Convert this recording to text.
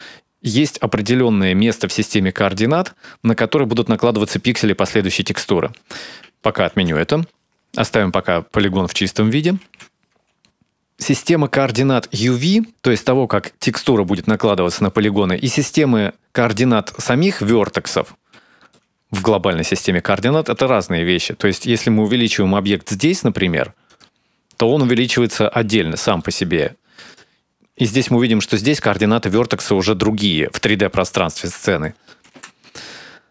есть определенное место в системе координат, на которое будут накладываться пиксели последующей текстуры. Пока отменю это. Оставим пока полигон в чистом виде. Система координат UV, то есть того, как текстура будет накладываться на полигоны, и системы координат самих вертексов в глобальной системе координат — это разные вещи. То есть если мы увеличиваем объект здесь, например, то он увеличивается отдельно, сам по себе. И здесь мы увидим, что здесь координаты вертекса уже другие в 3D-пространстве сцены.